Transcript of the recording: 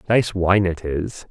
Nice wine it is.